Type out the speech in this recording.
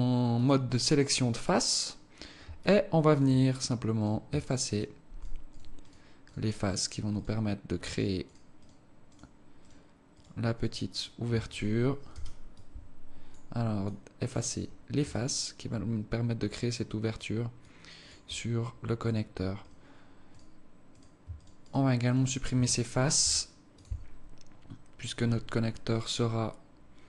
mode de sélection de face et on va venir simplement effacer les faces qui vont nous permettre de créer la petite ouverture. Alors effacer les faces qui vont nous permettre de créer cette ouverture sur le connecteur. On va également supprimer ces faces puisque notre connecteur sera